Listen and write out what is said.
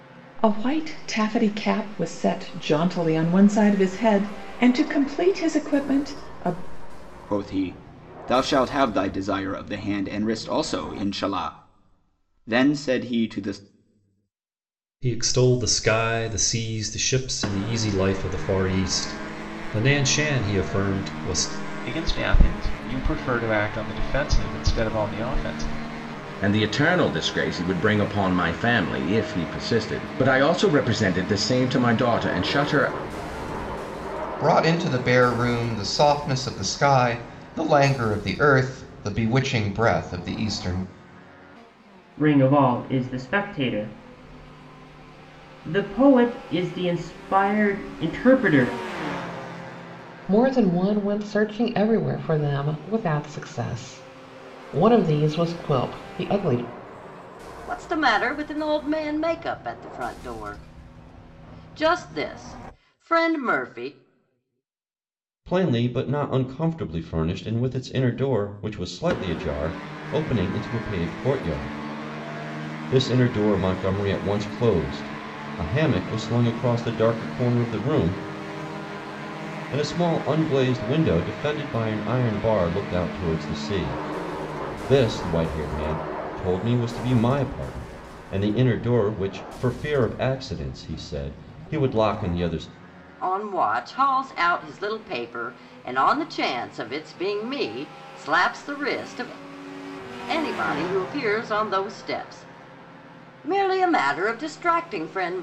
A white taffety cap was set jauntily on one side of his head, and to complete his equipment, quoth he, "Thou shalt have thy desire of the hand and wrist also, Inshallah." Then said he to the He extolled the sky, the seas, the ships, and the easy life of the Far East. The Nan Shan, he affirmed, was against Athens. You prefer to act on the defensive instead of on the offensive. And the eternal disgrace he would bring upon my family if he persisted. But I also represented the same to my daughter and shut her. Brought into the bare room the softness of the sky, the languor of the earth, the bewitching breath of the eastern. Ring of all is the spectator. The poet is the inspired interpreter. More than one went searching everywhere for them without success. One of these was Quilp, the ugly. What's the matter with an old man makeup at the front door? Just this. Friend Murphy. Plainly but not uncomfortably furnished, and with its inner door, which was slightly ajar, opening into a paved courtyard. This inner door Montgomery at once closed. A hammock was slung across the darker corner of the room, and a small unglazed window defended by an iron bar looked out towards the sea. This, the white-haired man told me, was to be my apartment, and the inner door which, for fear of accidents, he said, he would lock on the others. On watch, hauls out his little paper, and on the chance of its being me, slaps the wrist of anybody who appears on those steps. Merely a matter of distracting friend